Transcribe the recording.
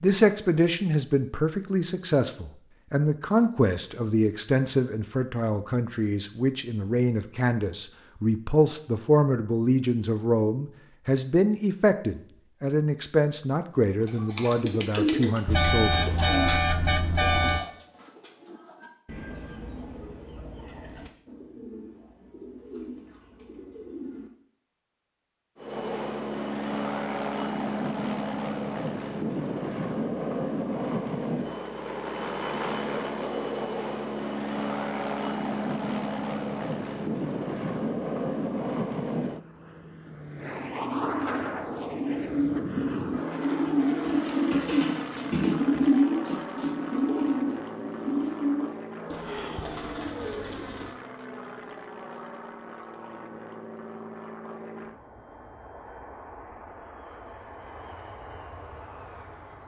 This expedition has been perfectly successful, and the conquest of the extensive and fertile countries which in the reign of Candace repulsed the formidable legions of Rome has been effected at an expense not greater than the blood of about 200 soldiers.